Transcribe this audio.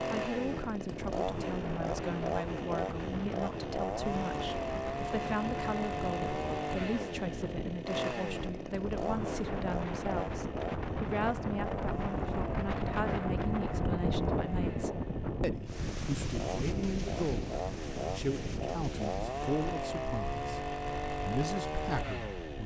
I had all kinds of trouble to tell them I was going away with Warrigal, and yet not to tell too much. If they found the colour of gold, the least trace of it, in a dish of washdom, they would at once settle down themselves. He roused me up about 1 o'clock, and I could hardly make any explanations by mates. Betty, who stood waiting in the doorway, showed a countenance full of surprise. Mrs. Packard